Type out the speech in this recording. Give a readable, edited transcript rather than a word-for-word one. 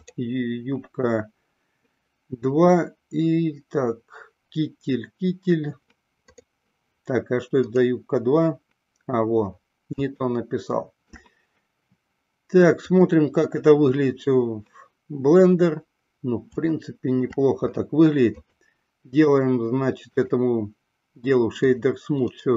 юбка 2. И так, китель. Так, а что это за юбка 2? А, вот, не то написал. Так, смотрим, как это выглядит все в Blender. Ну, в принципе, неплохо так выглядит. Делаем, значит, этому делу Shader Smooth все